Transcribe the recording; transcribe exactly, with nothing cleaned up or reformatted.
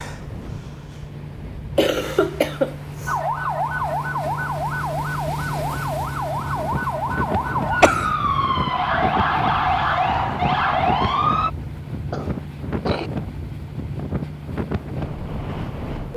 (no speech)